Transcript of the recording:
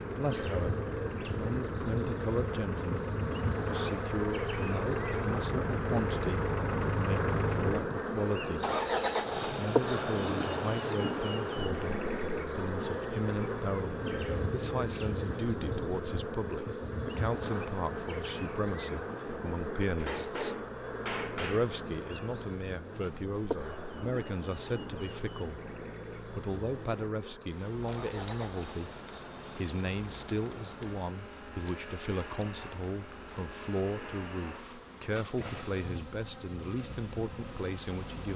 Last, however, when the colored gentleman secured a nice little quantity made of black quality, never before has a high grade pen afforded been in such imminent peril. This high sense of duty towards his public accounts in part for his supremacy among pianists. Paderewski is not a mere virtuoso. Americans are said to be fickle, but although Paderewski no longer is a novelty, his name still is the one with which to fill a concert hall from floor to roof. Careful to play his best in the least important place in which he